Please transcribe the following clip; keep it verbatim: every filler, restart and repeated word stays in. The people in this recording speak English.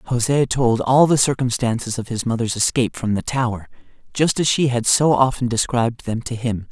Jose told all the circumstances of his mother's escape from the tower, just as she had so often described them to him.